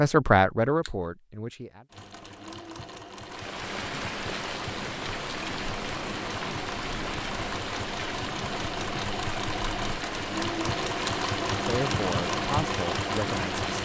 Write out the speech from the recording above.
Professor Pratt read a report in which he therefore possible to recommend